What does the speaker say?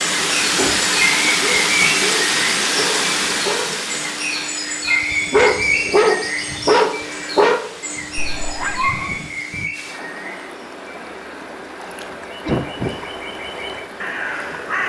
(no speech)